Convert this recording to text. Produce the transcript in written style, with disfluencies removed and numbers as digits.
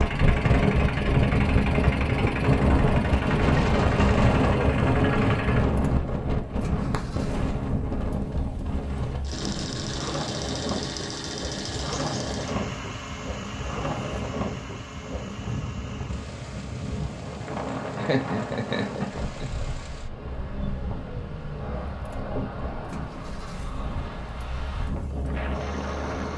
(no speech)